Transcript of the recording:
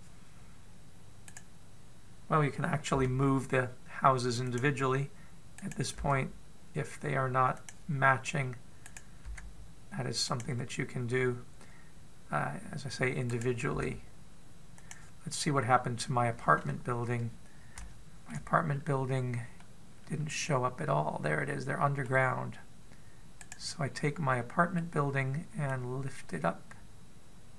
Well, you can actually move the houses individually at this point if they are not matching. That is something that you can do, as I say, individually. Let's see what happened to my apartment building. My apartment building didn't show up at all. There it is. They're underground. So I take my apartment building and lift it up